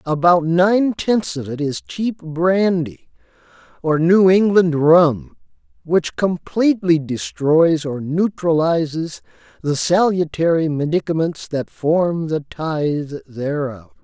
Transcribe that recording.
About 9/10 of it is cheap brandy or New England rum, which completely destroys or neutralizes the salutary medicaments that form the tithe thereof.